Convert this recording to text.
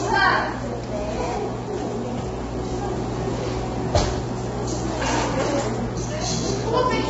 (no speech)